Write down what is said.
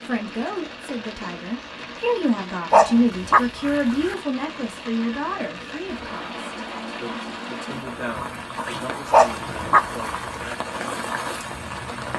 "Friend Goat," said the tiger, "here you have the opportunity to procure a beautiful necklace for your daughter, free of cost." The timber down.